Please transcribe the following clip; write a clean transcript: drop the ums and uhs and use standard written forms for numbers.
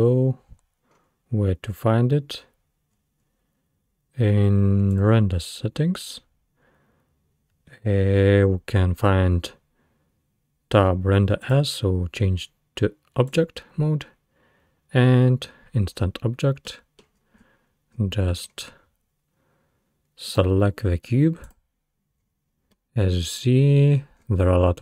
So where to find it? In render settings, we can find tab render as, so change to object mode, and instant object. Just select the cube. As you see, there are a lot